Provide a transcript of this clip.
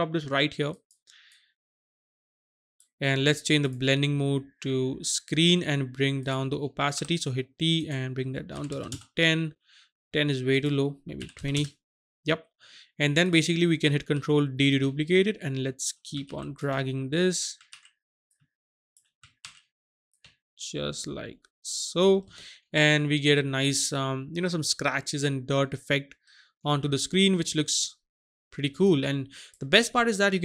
Stop this right here. And let's change the blending mode to screen and bring down the opacity. So hit T and bring that down to around 10. 10 is way too low, maybe 20. Yep. And then basically we can hit Control D to duplicate it, and let's keep on dragging this just like so. And we get a nice, some scratches and dirt effect onto the screen, which looks pretty cool. And the best part is that you